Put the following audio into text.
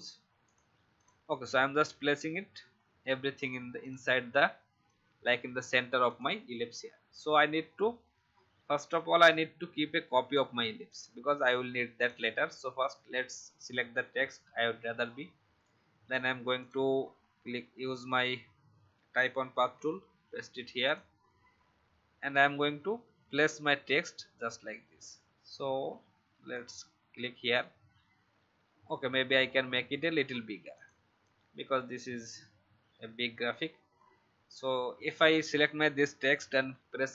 Okay, so I am just placing it everything in the inside the in the center of my ellipse here. So I need to, first of all, I need to keep a copy of my ellipse because I will need that later. So first let's select the text I would rather be. Then I am going to use my type on path tool, paste it here, and I am going to place my text just like this. So let's click here. Okay, maybe I can make it a little bigger because this is a big graphic. So if I select this text and press